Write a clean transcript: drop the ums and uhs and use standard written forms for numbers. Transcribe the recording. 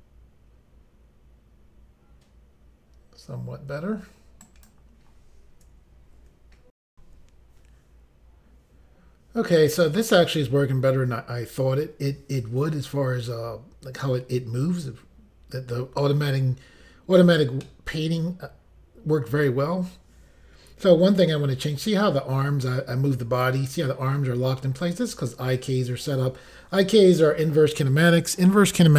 Somewhat better. Okay, so this actually is working better than I thought it would, as far as like how it moves. The automatic painting worked very well. So one thing I want to change, see how the arms, I move the body, see how the arms are locked in place? This is because IKs are set up. IKs are inverse kinematics. Inverse kinematics